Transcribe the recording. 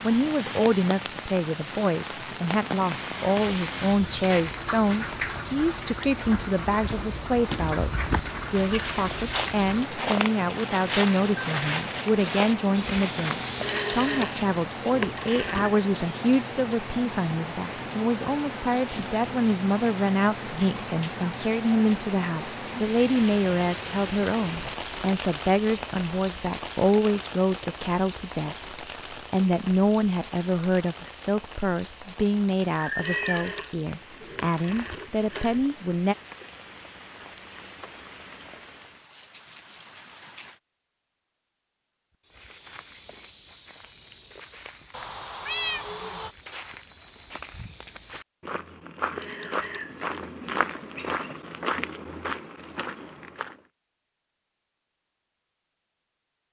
When he was old enough to play with the boys, and had lost all his own cherry stones, he used to creep into the bags of his playfellows, feel his pockets, and, turning out without their noticing him, would again join in the game. Tom had traveled 48 hours with a huge silver piece on his back, and was almost tired to death when his mother ran out to meet him and carried him into the house. The Lady Mayoress held her own, and said beggars on horseback always rode their cattle to death, and that no one had ever heard of a silk purse being made out of a sow's ear, adding that a penny would never